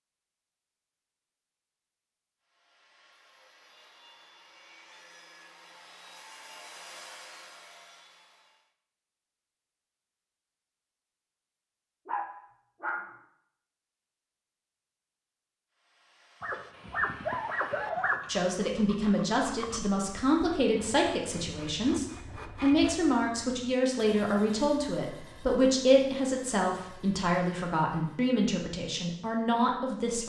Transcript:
Shows that it can become adjusted to the most complicated psychic situations, and makes remarks which years later are retold to it, but which it has itself entirely forgotten. Dream interpretation are not of this